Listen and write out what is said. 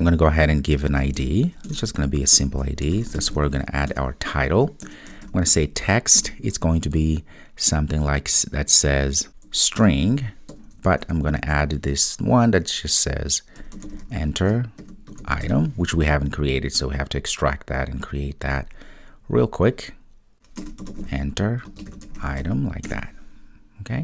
I'm going to go ahead and give an ID. It's just going to be a simple ID. That's where we're going to add our title. I'm going to say text. It's going to be something like that says string, but I'm going to add this one that just says enter item, which we haven't created. So we have to extract that and create that real quick. Enter item like that. Okay.